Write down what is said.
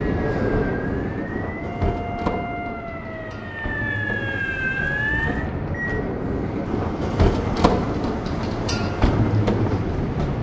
(no speech)